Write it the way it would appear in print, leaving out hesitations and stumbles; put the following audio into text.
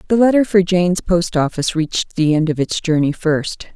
The letter for Jane's post office reached the end of its journey first.